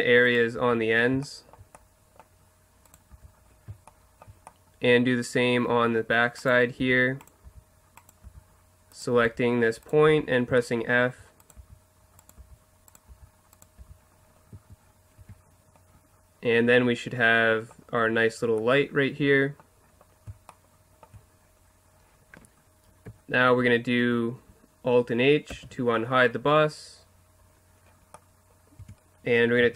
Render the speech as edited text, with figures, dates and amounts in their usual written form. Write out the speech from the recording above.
areas on the ends, and do the same on the back side here, selecting this point and pressing F. And then we should have our nice little light right here. Now we're going to do Alt and H to unhide the bus, and we're going to